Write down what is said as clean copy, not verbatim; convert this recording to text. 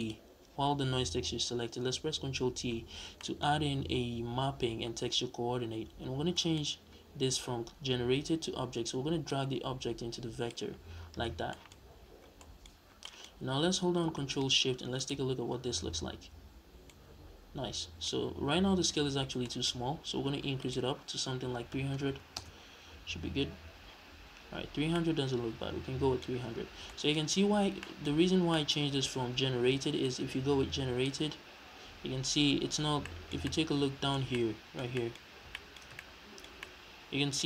While the noise texture is selected, let's press Ctrl T to add in a mapping and texture coordinate, and we're going to change this from generated to object. So we're going to drag the object into the vector like that. Now let's hold on Ctrl Shift and let's take a look at what this looks like. Nice. So right now the scale is actually too small, so we're going to increase it up to something like 300. Should be good. Alright, 300 doesn't look bad. We can go with 300. So you can see why the reason why I changed this from generated is if you go with generated, you can see it's not. If you take a look down here, right here, you can see